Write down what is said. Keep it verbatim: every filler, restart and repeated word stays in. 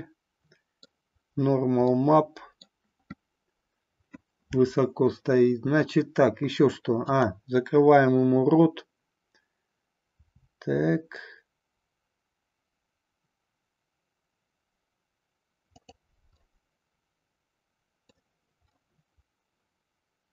Normal map. Высоко стоит. Значит так, еще что? А, закрываем ему рот. Так.